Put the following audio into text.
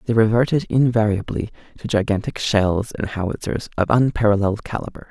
they reverted invariably to gigantic shells and howitzers of unparalleled caliber.